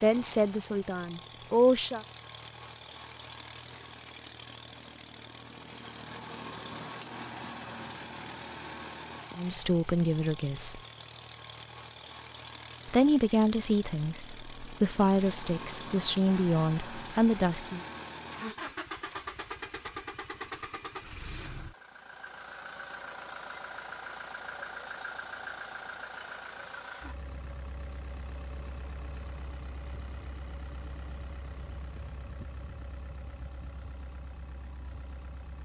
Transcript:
Then said the Sultan, "O Shah, to open, give her a kiss." Then he began to see things, the fire of sticks, the stream beyond, and the dusky